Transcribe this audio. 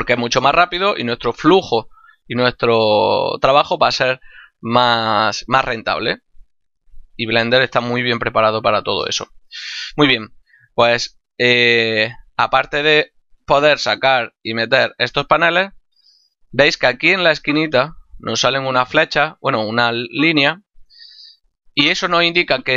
porque es mucho más rápido y nuestro flujo y nuestro trabajo va a ser más rentable. Y Blender está muy bien preparado para todo eso. Muy bien, pues aparte de poder sacar y meter estos paneles, veis que aquí en la esquinita nos salen una flecha, bueno, una línea, y eso nos indica que